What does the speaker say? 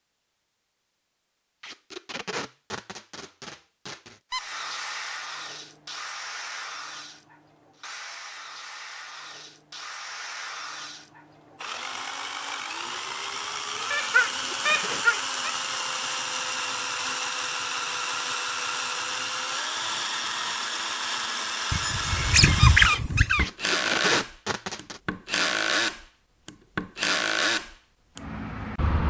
(no speech)